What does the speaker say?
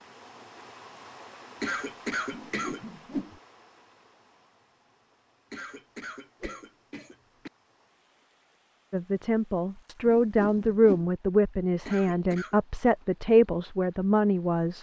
of the temple strode down the room with the whip in his hand and upset the tables where the money was.